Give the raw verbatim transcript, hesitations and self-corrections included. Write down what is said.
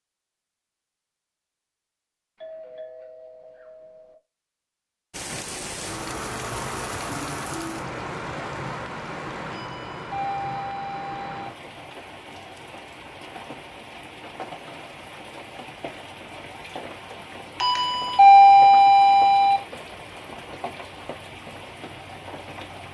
(no speech)